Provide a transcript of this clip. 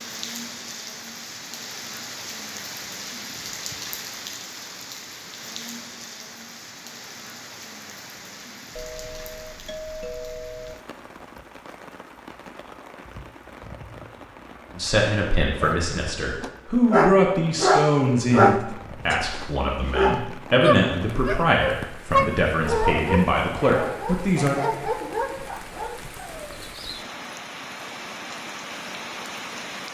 Set in a pin for Miss Nestor. Who brought these stones in? Asked one of the men, evidently the proprietor, from the deference paid him by the clerk. But these are...